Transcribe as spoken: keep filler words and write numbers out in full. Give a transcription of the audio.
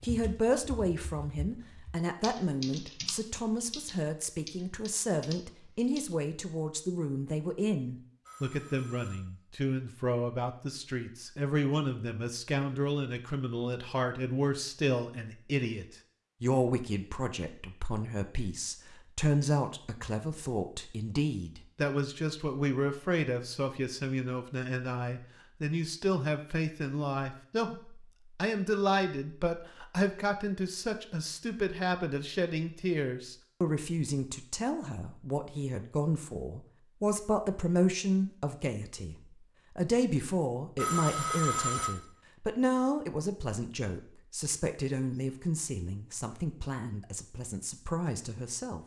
He had burst away from him, and at that moment Sir Thomas was heard speaking to a servant in his way towards the room they were in. "Look at them running to and fro about the streets, every one of them a scoundrel and a criminal at heart, and worse still, an idiot." Your wicked project upon her peace turns out a clever thought indeed. "That was just what we were afraid of, Sofya Semyonovna and I. Then you still have faith in life." "No, I am delighted, but I have got into such a stupid habit of shedding tears." Refusing to tell her what he had gone for was but the promotion of gaiety. A day before it might have irritated, but now it was a pleasant joke, suspected only of concealing something planned as a pleasant surprise to herself.